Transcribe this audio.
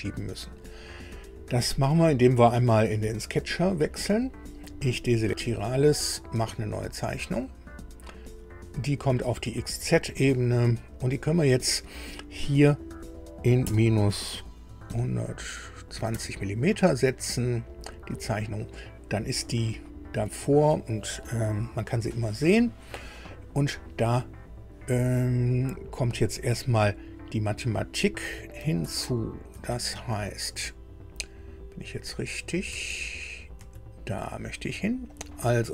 schieben müssen. Das machen wir, indem wir einmal in den Sketcher wechseln. Ich deselektiere alles, mache eine neue Zeichnung. Die kommt auf die XZ-Ebene und die können wir jetzt hier in minus 120 mm setzen, die Zeichnung. Dann ist die davor und man kann sie immer sehen. Und da kommt jetzt erstmal die Mathematik hinzu. Das heißt, bin ich jetzt richtig? Da möchte ich hin. Also